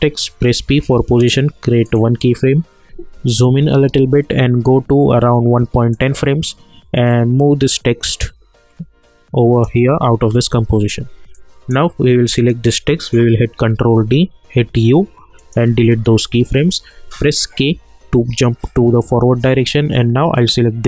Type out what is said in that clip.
text, press P for position, create one keyframe, zoom in a little bit and go to around 1.10 frames and move this text over here out of this composition. Now we will select this text, we will hit Ctrl D, hit U and delete those keyframes, press K to jump to the forward direction, and now I'll select